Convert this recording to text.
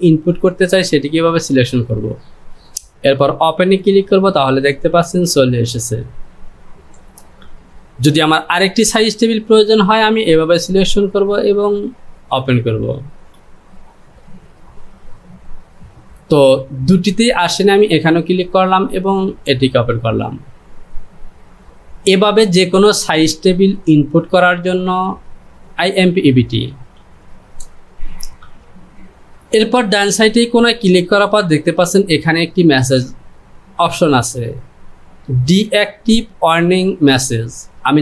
Input করতে চাই সেটি কিভাবে সিলেকশন করব। এরপর ওপেনে ক্লিক করব, তাহলে দেখতে পাচ্ছেন চলে এসেছে। যদি আমার আরেকটি সাইজ টেবিল প্রয়োজন হয় আমি এভাবে সিলেকশন করব এবং ওপেন করব। তো দুটিতেই আসেনি, আমি এখানেও ক্লিক করলাম এবং এটিকে ওপেন করলাম। এভাবে যে কোনো সাইজ টেবিল ইনপুট করার জন্য IMP-EBT। এরপর ডান সাইডে কোনায় ক্লিক করার পর দেখতে পাচ্ছেন এখানে একটি মেসেজ অপশন আছে, ডিঅ্যাক্টিভ ওয়ার্নিং মেসেজ। আমি